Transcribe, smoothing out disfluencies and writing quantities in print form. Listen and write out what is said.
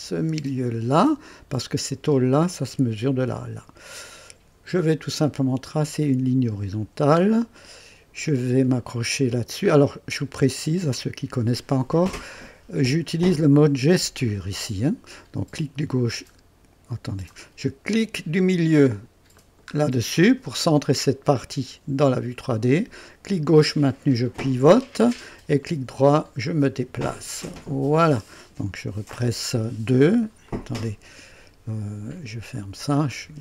ce milieu-là, parce que cet haut-là, ça se mesure de là à là. Je vais tout simplement tracer une ligne horizontale. Je vais m'accrocher là-dessus. Alors, je vous précise, à ceux qui ne connaissent pas encore, j'utilise le mode gesture ici. Hein. Donc, clic du gauche. Attendez. Je clique du milieu là-dessus pour centrer cette partie dans la vue 3D. Clic gauche maintenu, je pivote. Et clic droit, je me déplace. Voilà. Donc, je represse 2. Attendez. Je ferme ça.